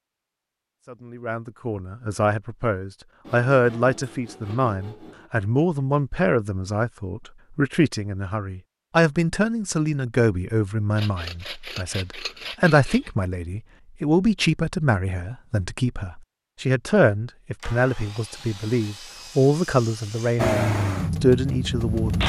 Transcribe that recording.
Suddenly round the corner, as I had proposed, I heard lighter feet than mine, and more than one pair of them, as I thought, retreating in a hurry. "I have been turning Selina Goby over in my mind," I said, "and I think, my lady, it will be cheaper to marry her than to keep her." She had turned, if Penelope was to be believed, all the colours of the rainbow, stood in each of the warden's